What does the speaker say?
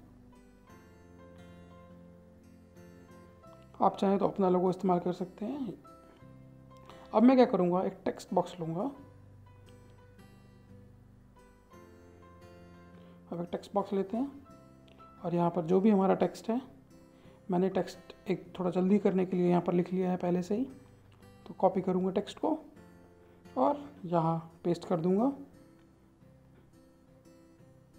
आप चाहें तो अपना लोगो इस्तेमाल कर सकते हैं। अब मैं क्या करूँगा, एक टेक्स्ट बॉक्स लूँगा। अब एक टेक्स्ट बॉक्स लेते हैं और यहाँ पर जो भी हमारा टेक्स्ट है, मैंने टेक्स्ट एक थोड़ा जल्दी करने के लिए यहाँ पर लिख लिया है पहले से ही, तो कॉपी करूँगा टेक्स्ट को और यहाँ पेस्ट कर दूँगा।